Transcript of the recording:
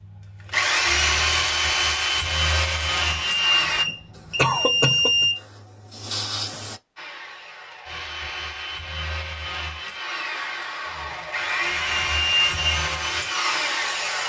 (no speech)